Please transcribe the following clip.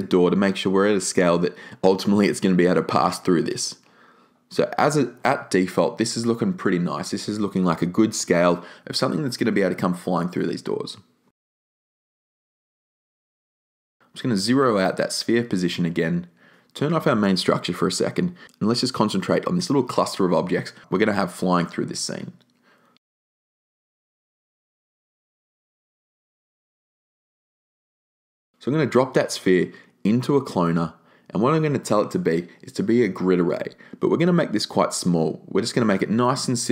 door to make sure we're at a scale that ultimately it's going to be able to pass through this. So at default, this is looking pretty nice. This is looking like a good scale of something that's going to be able to come flying through these doors. I'm just going to zero out that sphere position again, turn off our main structure for a second, and let's just concentrate on this little cluster of objects we're going to have flying through this scene. So I'm going to drop that sphere into a cloner, and what I'm going to tell it to be is to be a grid array, but we're going to make this quite small. We're just going to make it nice and simple.